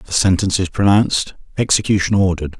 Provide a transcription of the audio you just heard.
The sentence is pronounced execution ordered.